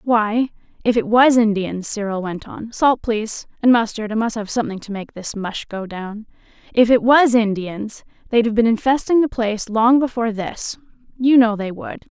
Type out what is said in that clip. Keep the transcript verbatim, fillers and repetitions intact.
Why, if it was Indians, Cyril went on. Salt, please, and mustard. I must have something to make this mush go down. If it was Indians, they'd have been infesting the place long before this. You know they would.